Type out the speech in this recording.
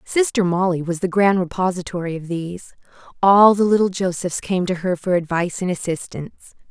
Sister Molly was the grand repository of these. All the little Josephs came to her for advice and assistance.